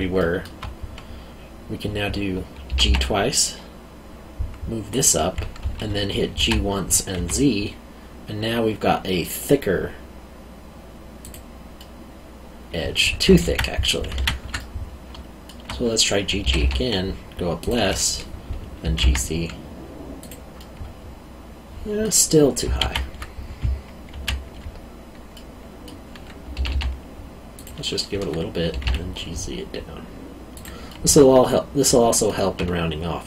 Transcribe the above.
where we can now do G twice, move this up, and then hit G once and Z, and now we've got a thicker edge, too thick actually. So let's try GG again, go up less, then GC. Yeah, still too high. Let's just give it a little bit and GC it down. This will also help in rounding off.